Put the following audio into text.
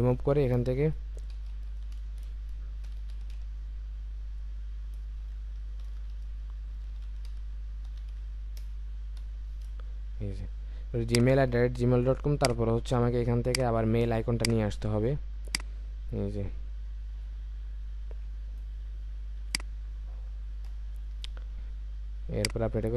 remove করে এখান থেকে gmail@gmail.com তারপর হচ্ছে আমাকে এখান থেকে আবার মেল আইকনটা নিয়ে আসতে হবে এই যে এরপর আপনি